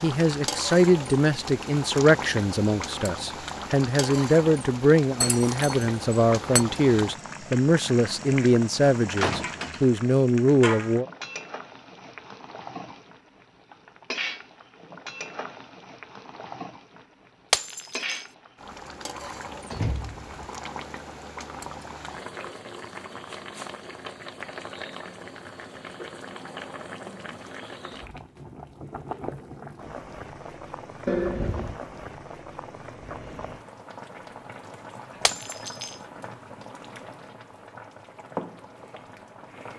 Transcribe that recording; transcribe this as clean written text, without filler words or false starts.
He has excited domestic insurrections amongst us, and has endeavored to bring on the inhabitants of our frontiers the merciless Indian savages, whose known rule of war